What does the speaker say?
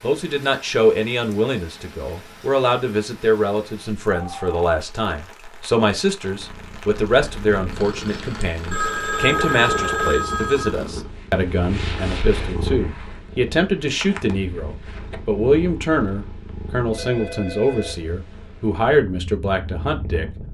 Those who did not show any unwillingness to go were allowed to visit their relatives and friends for the last time. So my sisters, with the rest of their unfortunate companions, came to Master's place to visit us. He had a gun and a pistol too. He attempted to shoot the Negro, but William Turner, Colonel Singleton's overseer, who hired Mr. Black to hunt Dick,